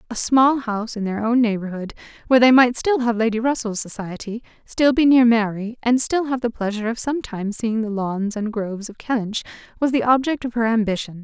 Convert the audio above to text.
A small house in their own neighbourhood, where they might still have Lady Russell's society, still be near Mary, and still have the pleasure of sometimes seeing the lawns and groves of Kellynch, was the object of her ambition,